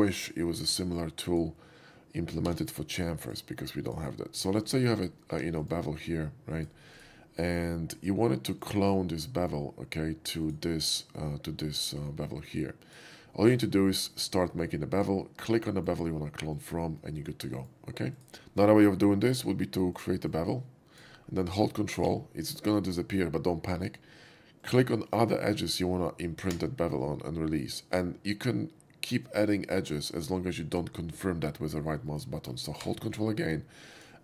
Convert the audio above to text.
wish it was a similar tool implemented for chamfers, because we don't have that. So let's say you have a bevel here, right? And you wanted to clone this bevel, okay, to this bevel here. All you need to do is start making the bevel, click on the bevel you want to clone from, and you're good to go, okay? Another way of doing this would be to create a bevel, and then hold Control. It's going to disappear, but don't panic. Click on other edges you want to imprint that bevel on and release. And you can keep adding edges as long as you don't confirm that with the right mouse button. So hold Control again,